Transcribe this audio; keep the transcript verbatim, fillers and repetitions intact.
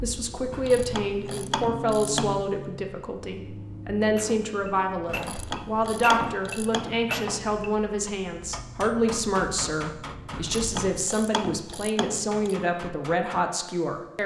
This was quickly obtained, and the poor fellow swallowed it with difficulty, and then seemed to revive a little, while the doctor, who looked anxious, held one of his hands. Hardly smart, sir. It's just as if somebody was playing at sewing it up with a red-hot skewer.